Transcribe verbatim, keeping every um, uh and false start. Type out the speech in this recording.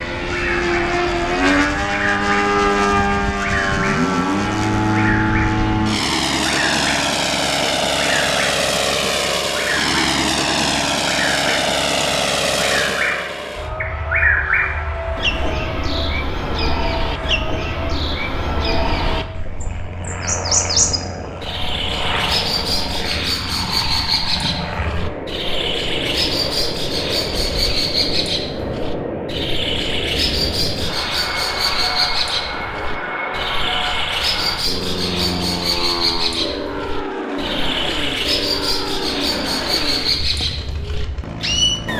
(no speech)